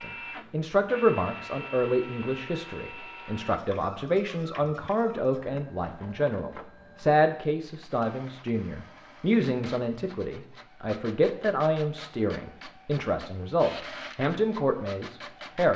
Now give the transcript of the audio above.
instructive remarks on early English history, instructive observations on carved oak and life in general, sad case of Stuyvesant Jr., musings on antiquity, I forget that I am steering, interesting result, Hampton Court Maze, Harris.